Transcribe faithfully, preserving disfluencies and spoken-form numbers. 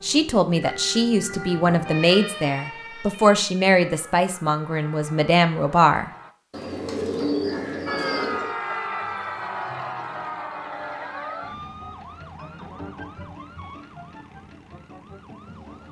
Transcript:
She told me that she used to be one of the maids there before she married the spicemonger and was Madame Robard.